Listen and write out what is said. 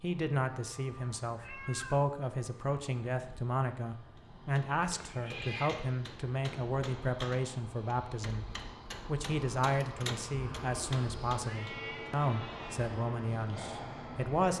He did not deceive himself. He spoke of his approaching death to Monica and asked her to help him to make a worthy preparation for baptism, which he desired to receive as soon as possible. "No," said Romanianus. "It was